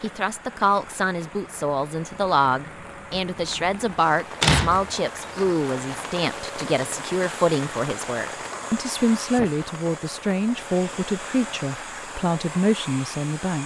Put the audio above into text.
He thrust the calks on his boot soles into the log, and with the shreds of bark, small chips flew as he stamped to get a secure footing for his work. And to swim slowly toward the strange, four-footed creature, planted motionless on the bank.